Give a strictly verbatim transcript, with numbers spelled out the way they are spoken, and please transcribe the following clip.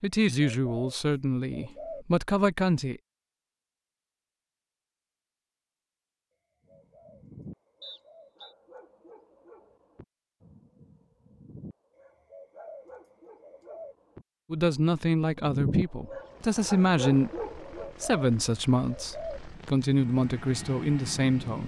It is usual, certainly, but Cavalcanti... who does nothing like other people. Let us imagine seven such months, continued Monte Cristo in the same tone.